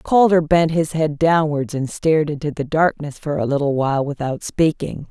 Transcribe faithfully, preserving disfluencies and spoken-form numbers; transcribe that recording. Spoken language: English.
Calder bent his head downwards and stared into the darkness for a little while without speaking.